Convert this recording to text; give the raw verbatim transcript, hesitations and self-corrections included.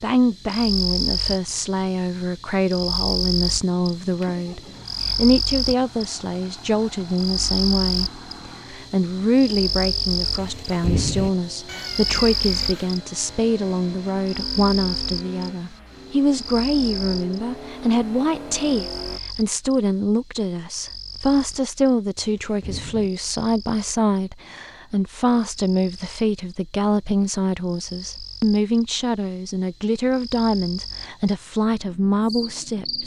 Bang, bang went the first sleigh over a cradle hole in the snow of the road, and each of the other sleighs jolted in the same way. And rudely breaking the frost-bound stillness, the troikas began to speed along the road, one after the other. He was grey, you remember, and had white teeth, and stood and looked at us. Faster still the two troikas flew, side by side, and faster moved the feet of the galloping side-horses, moving shadows and a glitter of diamond and a flight of marble steps